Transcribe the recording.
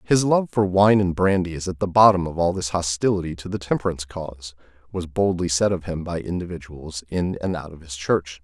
His love for wine and brandy is at the bottom of all this hostility to the temperance cause, was boldly said of him by individuals in and out of his church.